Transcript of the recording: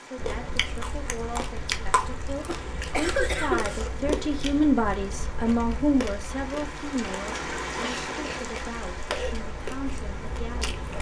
That the triple world expected of 30 human bodies, among whom were several females, was about in the council of the